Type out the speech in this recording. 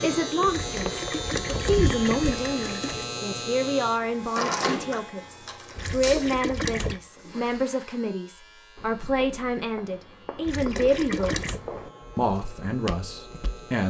Is it long since? It seems a moment only. Yet here we are in bonnets and tailcoats, grave men of business, members of committees. Our playtime ended, even baby votes. Moth and Russ, and